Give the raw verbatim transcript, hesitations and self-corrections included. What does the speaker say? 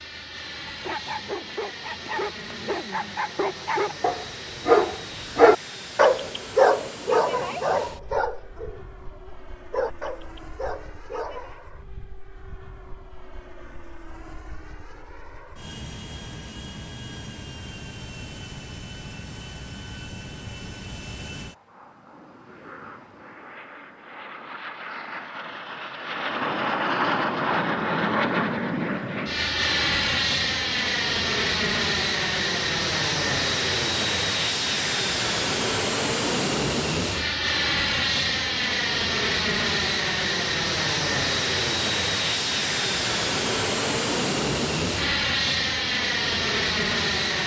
(no speech)